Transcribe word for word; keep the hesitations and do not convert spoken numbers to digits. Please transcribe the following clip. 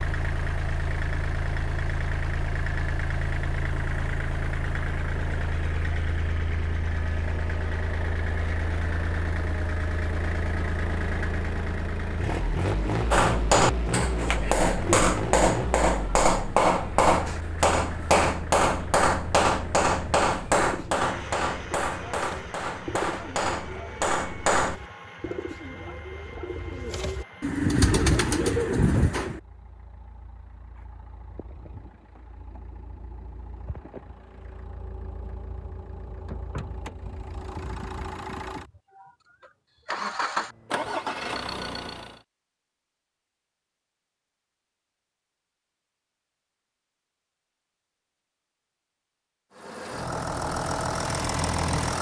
(no speech)